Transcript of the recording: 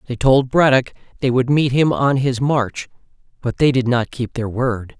They told Braddock they would meet him on his march, but they did not keep their word.